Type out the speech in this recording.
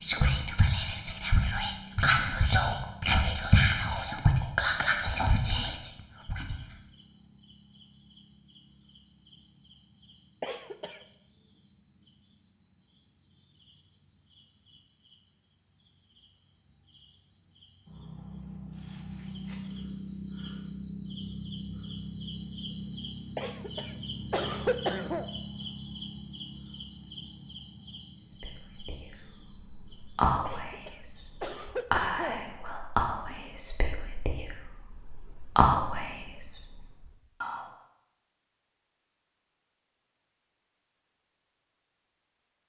Schrijven van leren zijn naar weer gaat het zo. Dan ben je later gewoon zo met een klak zo steeds. Always, I will always be with you. Always.